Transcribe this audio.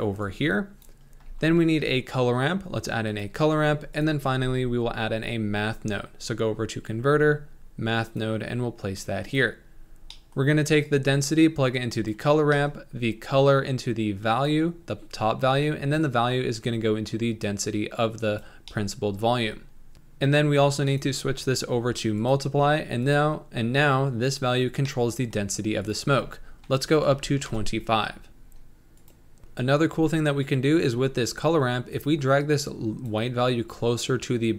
over here. Then we need a color ramp. Let's add in a color ramp. And then finally, we will add in a math node. So go over to converter, math node, and we'll place that here. We're going to take the density, plug it into the color ramp, the color into the value, the top value, and then the value is going to go into the density of the principled volume. And then we also need to switch this over to multiply, and now this value controls the density of the smoke. Let's go up to 25. Another cool thing that we can do is with this color ramp, if we drag this white value closer to the